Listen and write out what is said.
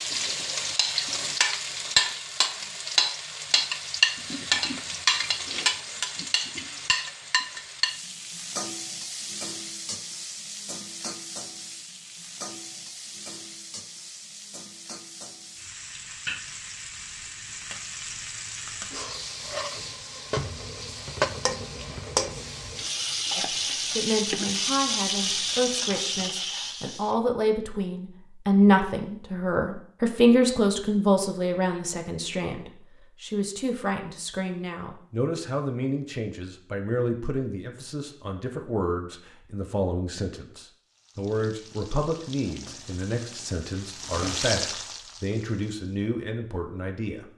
It meant between high heaven, earth's richness, and all that lay between, and nothing to her. Her fingers closed convulsively around the second strand. She was too frightened to scream now. Notice how the meaning changes by merely putting the emphasis on different words in the following sentence. The words republic needs in the next sentence are emphatic. They introduce a new and important idea.